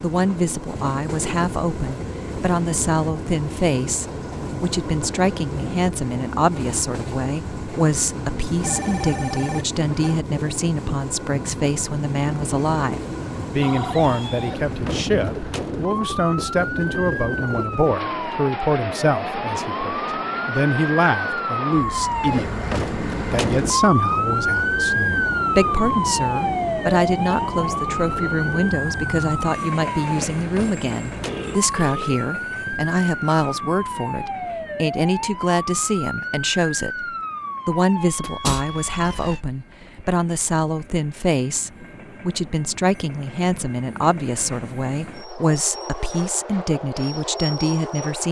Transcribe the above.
The one visible eye was half open, but on the sallow, thin face, which had been strikingly handsome in an obvious sort of way, was a peace and dignity which Dundee had never seen upon Sprague's face when the man was alive. Being informed that he kept his ship, Wolverstone stepped into a boat and went aboard, to report himself, as he put it. Then he laughed, a loose, idiot laugh, that yet somehow was half a sneer. "Beg pardon, sir, but I did not close the trophy room windows because I thought you might be using the room again. This crowd here, and I have Miles' word for it, ain't any too glad to see him, and shows it." The one visible eye was half open, but on the sallow, thin face, which had been strikingly handsome in an obvious sort of way, was a peace and dignity which Dundee had never seen